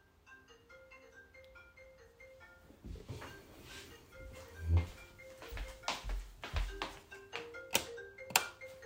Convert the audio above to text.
(no speech)